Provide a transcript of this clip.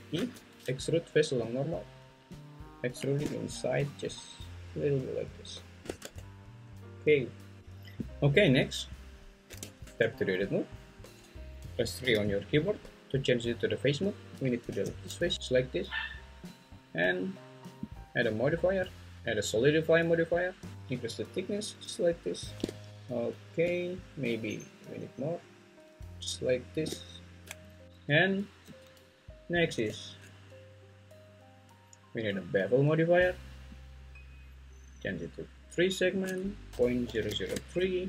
Ini extrude face along normal, extrude inside just a little bit like this. Okay, next tap to the edit mode, press 3 on your keyboard. To change it to the face mode, we need to delete this face, select this, and add a modifier, add a solidify modifier, increase the thickness just like this. Okay, maybe we need more, just like this. And next is we need a bevel modifier, change it to 3 segment, 0.003,